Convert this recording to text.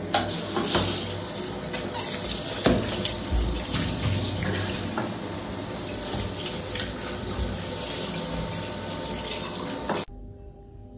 (no speech)